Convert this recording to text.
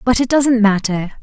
But it doesn't matter.